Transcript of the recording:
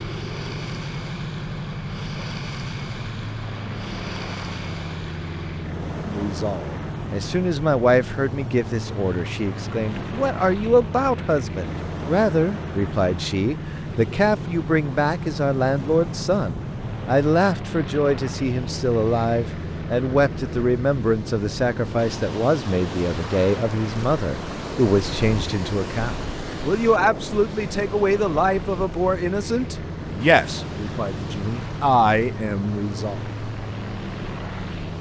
Resolve. As soon as my wife heard me give this order, she exclaimed, "What are you about, husband?" "Rather," replied she, "the calf you bring back is our landlord's son." I laughed for joy to see him still alive, and wept at the remembrance of the sacrifice that was made the other day of his mother, who was changed into a cow. "Will you absolutely take away the life of a poor innocent?" "Yes," replied the genie. "I am resolved."